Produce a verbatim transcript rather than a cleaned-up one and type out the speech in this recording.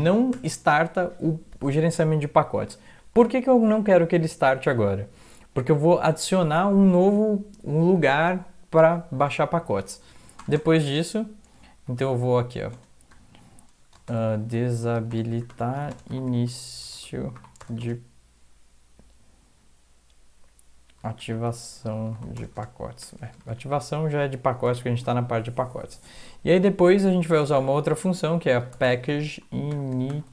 não starta o, o gerenciamento de pacotes. Por que que eu não quero que ele starte agora? Porque eu vou adicionar um novo um lugar para baixar pacotes. Depois disso, então eu vou aqui, ó, uh, desabilitar início de ativação de pacotes. É, ativação já é de pacotes, porque a gente está na parte de pacotes. E aí depois a gente vai usar uma outra função, que é a package init